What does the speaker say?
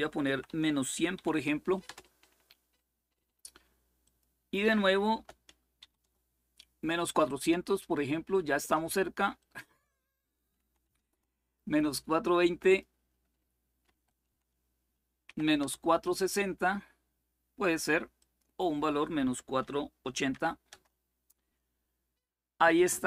Voy a poner menos 100, por ejemplo. Y de nuevo, menos 400, por ejemplo, ya estamos cerca. Menos 420. Menos 460 puede ser. O un valor menos 480. Ahí está.